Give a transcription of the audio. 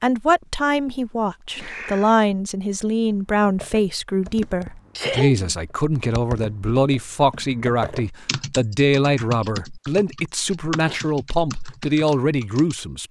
And what time he watched, the lines in his lean brown face grew deeper. Jesus, I couldn't get over that bloody Foxy Garacti, the daylight robber. Lent its supernatural pomp to the already gruesome spectacle.